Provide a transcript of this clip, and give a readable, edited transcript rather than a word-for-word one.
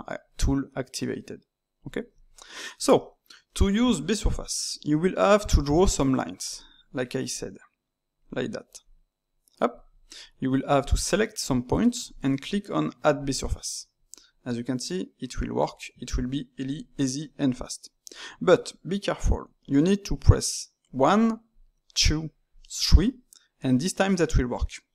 tool activated. Okay, so to use Besurface, you will have to draw some lines, like I said, like that. Up. You will have to select some points and click on Add Besurface. As you can see, it will work, it will be really easy and fast. But be careful, you need to press 1, 2, 3, and this time that will work.